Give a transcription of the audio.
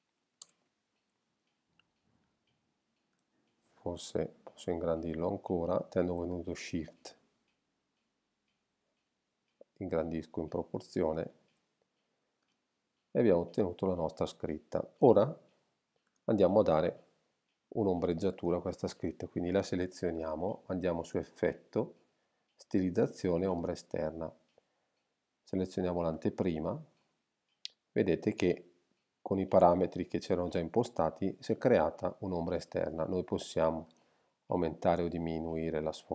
Forse posso ingrandirlo ancora, tenendo venuto Shift, ingrandisco in proporzione e abbiamo ottenuto la nostra scritta. Ora andiamo a dare un'ombreggiatura a questa scritta, quindi la selezioniamo, andiamo su Effetto, Stilizzazione, Ombra esterna, selezioniamo l'anteprima, vedete che con i parametri che c'erano già impostati si è creata un'ombra esterna. Noi possiamo aumentare o diminuire la sfumatura